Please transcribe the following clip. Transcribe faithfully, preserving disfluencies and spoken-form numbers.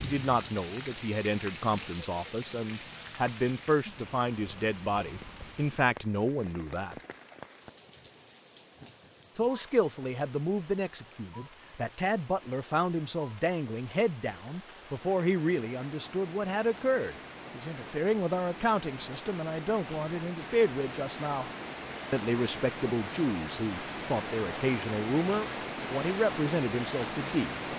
did not know that he had entered Compton's office and had been first to find his dead body. In fact, no one knew that. So skillfully had the move been executed that Tad Butler found himself dangling head down before he really understood what had occurred. He's interfering with our accounting system, and I don't want it interfered with just now. Respectable Jews who thought their occasional rumor what he represented himself to be.